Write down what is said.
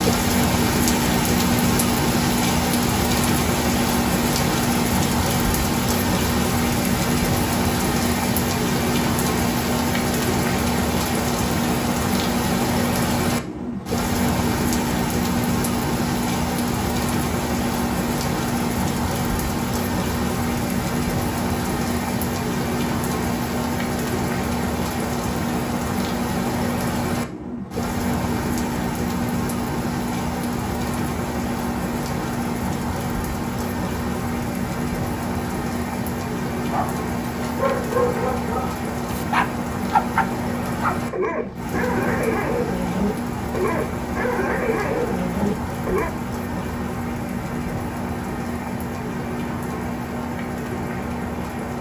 (no speech)